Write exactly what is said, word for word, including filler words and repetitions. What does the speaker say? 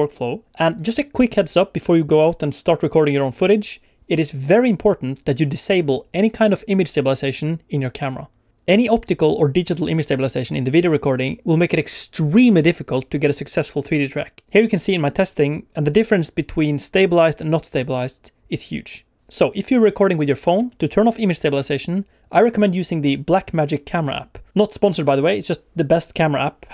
workflow. And just a quick heads up before you go out and start recording your own footage, it is very important that you disable any kind of image stabilization in your camera. Any optical or digital image stabilization in the video recording will make it extremely difficult to get a successful three D track. Here you can see in my testing, and the difference between stabilized and not stabilized is huge. So if you're recording with your phone, to turn off image stabilization, I recommend using the Blackmagic camera app. Not sponsored by the way, it's just the best camera app.